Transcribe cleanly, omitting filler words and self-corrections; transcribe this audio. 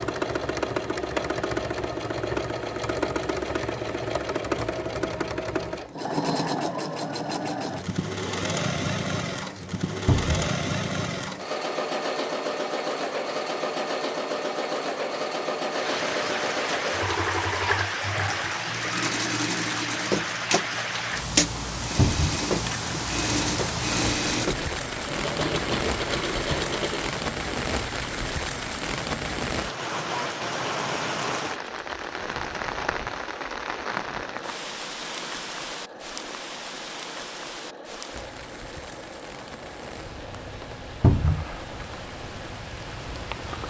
(no speech)